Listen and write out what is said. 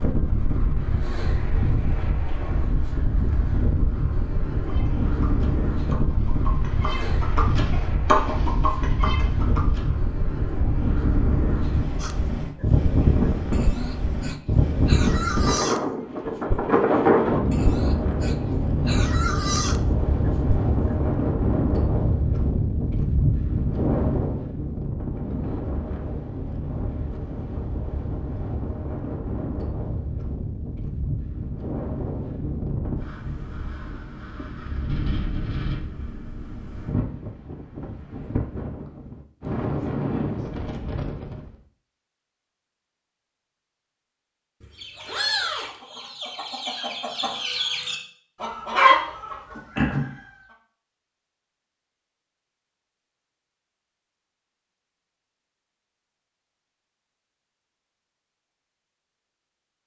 (no speech)